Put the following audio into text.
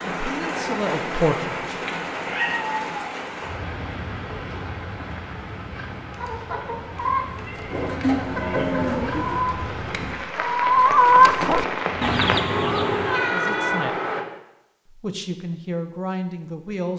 Peninsula of Portland. As its neck, which you can hear grinding the wheels